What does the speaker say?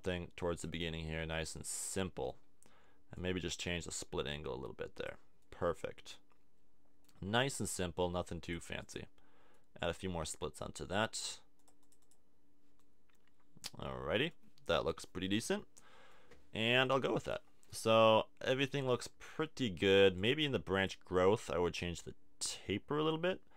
thing towards the beginning here, nice and simple. And maybe just change the split angle a little bit there. Perfect. Nice and simple, nothing too fancy. Add a few more splits onto that. Alrighty, that looks pretty decent. And I'll go with that. So everything looks pretty good. Maybe in the branch growth, I would change the taper a little bit.